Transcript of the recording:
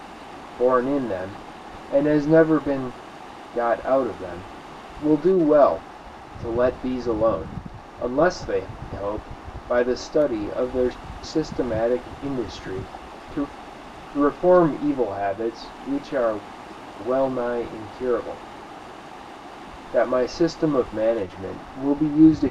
born in them, and has never been got out of them, will do well to let these alone, unless they hope, by the study of their systematic industry, to reform evil habits which are well-nigh incurable. That my system of management will be used